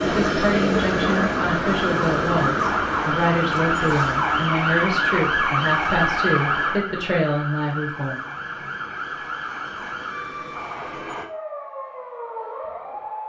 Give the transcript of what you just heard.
His parting injunction, unofficial though it was, the riders loped away, and my nervous troop, at 2:30, hit the trail in lively form.